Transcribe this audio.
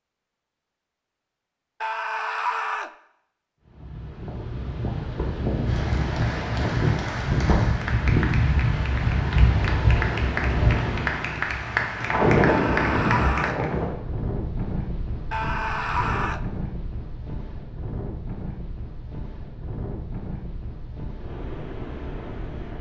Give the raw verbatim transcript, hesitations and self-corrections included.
(no speech)